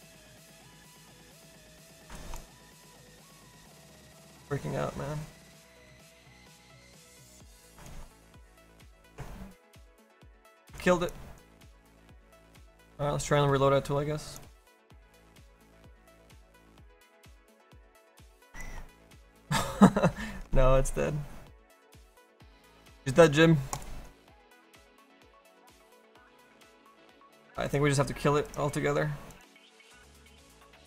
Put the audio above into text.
Working out, man. Killed it. Alright, let's try and reload that tool, I guess. No, it's dead. He's dead, Jim. I think we just have to kill it altogether.